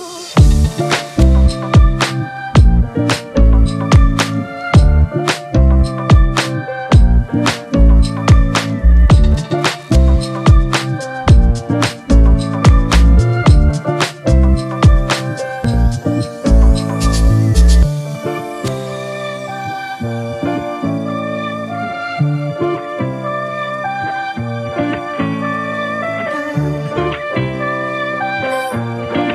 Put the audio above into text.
(no speech)